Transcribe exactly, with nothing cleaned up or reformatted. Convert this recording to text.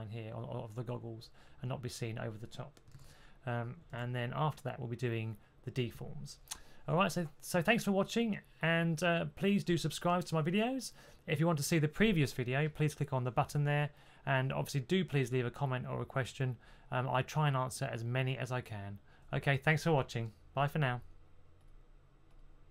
here on, of the goggles and not be seen over the top. Um, and then after that we'll be doing the deforms. Alright, so, so thanks for watching, and uh, please do subscribe to my videos. If you want to see the previous video, please click on the button there, and obviously do please leave a comment or a question. Um, I try and answer as many as I can. Okay, thanks for watching. Bye for now.